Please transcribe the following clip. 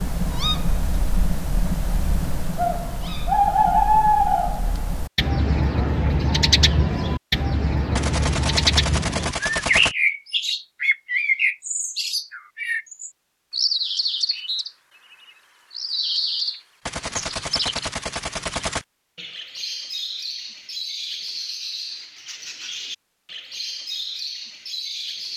(no speech)